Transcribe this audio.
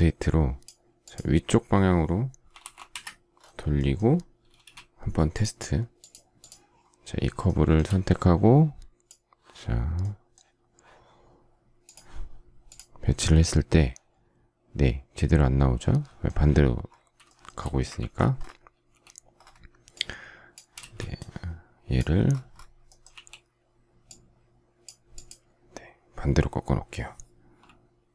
데이트로 위쪽 방향으로 돌리고 한번 테스트. 자, 이 커브를 선택하고 자, 배치를 했을 때 네, 제대로 안 나오죠? 반대로 가고 있으니까. 네, 얘를 네, 반대로 꺾어 놓을게요.